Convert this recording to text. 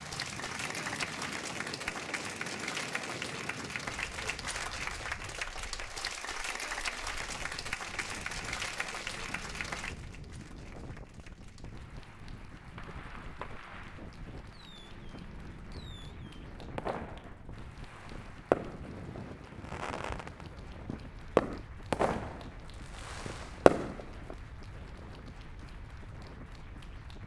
(no speech)